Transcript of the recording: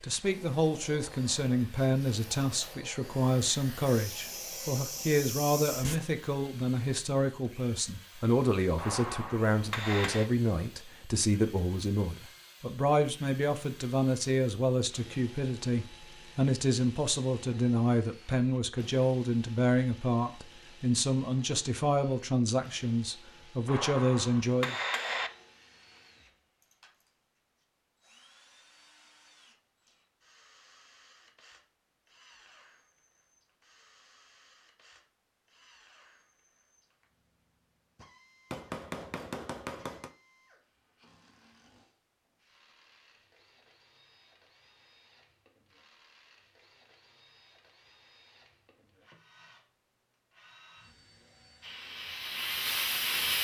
To speak the whole truth concerning Penn is a task which requires some courage, for he is rather a mythical than a historical person. An orderly officer took the rounds of the wards every night to see that all was in order. But bribes may be offered to vanity as well as to cupidity, and it is impossible to deny that Penn was cajoled into bearing a part in some unjustifiable transactions of which others enjoyed.